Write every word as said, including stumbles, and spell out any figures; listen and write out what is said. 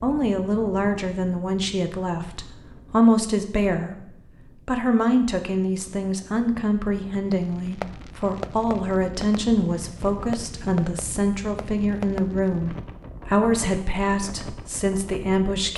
only a little larger than the one she had left, almost as bare. But her mind took in these things uncomprehendingly, for all her attention was focused on the central figure in the room. Hours had passed since the ambush